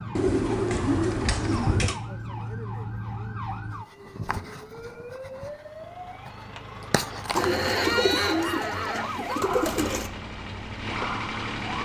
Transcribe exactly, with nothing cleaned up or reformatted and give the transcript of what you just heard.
(no speech)